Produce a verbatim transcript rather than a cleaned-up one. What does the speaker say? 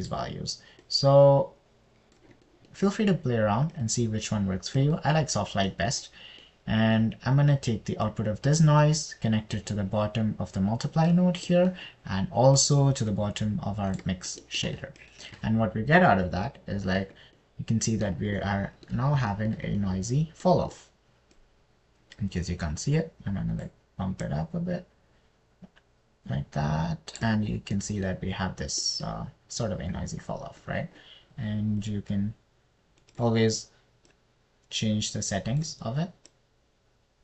values. So feel free to play around and see which one works for you. I like Softlight best. And I'm going to take the output of this noise, connect it to the bottom of the multiply node here, and also to the bottom of our mix shader. And what we get out of that is, like, you can see that we are now having a noisy fall off. In case you can't see it, I'm going to like bump it up a bit like that, and you can see that we have this uh, sort of a noisy fall off, right? And you can always change the settings of it.